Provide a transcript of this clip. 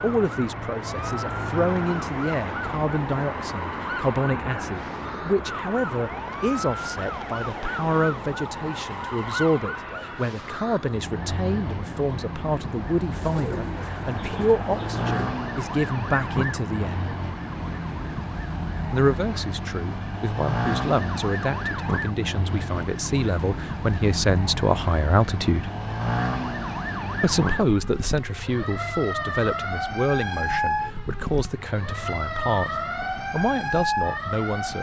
All of these processes are throwing into the air carbon dioxide, carbonic acid, which, however, is offset by the power of vegetation to absorb it, where the carbon is retained and forms a part of the woody fibre, and pure oxygen is given back into the air. The reverse is true with one whose lungs are adapted to the conditions we find at sea level when he ascends to a higher altitude. Let's suppose that the centrifugal force developed in this whirling motion would cause the cone to fly apart, and why it does not, no one